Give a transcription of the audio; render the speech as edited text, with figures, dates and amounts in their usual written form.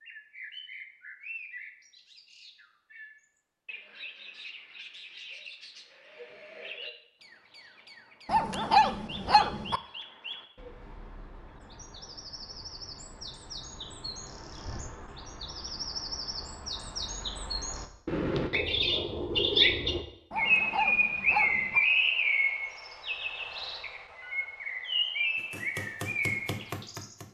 (no speech)